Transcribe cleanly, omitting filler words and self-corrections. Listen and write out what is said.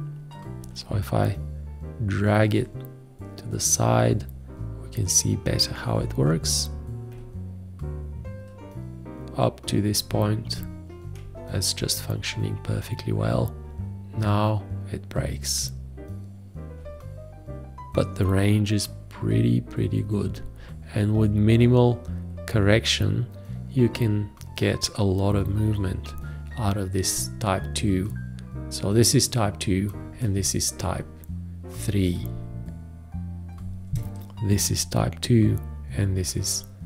So if I drag it to the side, we can see better how it works. Up to this point, it's just functioning perfectly well. Now it breaks. But the range is pretty good. And with minimal correction, you can get a lot of movement out of this type 2. So this is type 2 and this is type 3. This is type 2 and this is